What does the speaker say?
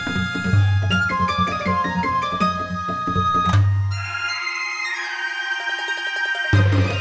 (no speech)